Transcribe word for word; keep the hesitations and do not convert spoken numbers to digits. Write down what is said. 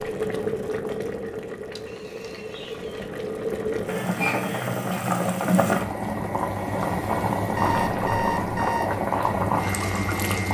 (no speech)